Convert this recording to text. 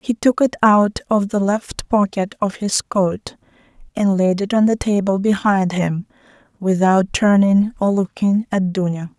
He took it out of the left pocket of his coat and laid it on the table behind him, without turning or looking at Dunya.